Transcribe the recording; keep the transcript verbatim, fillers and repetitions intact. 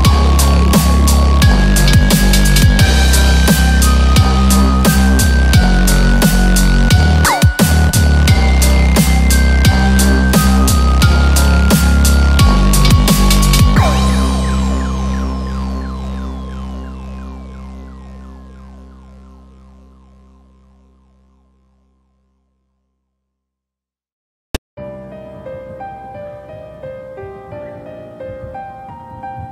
(no speech)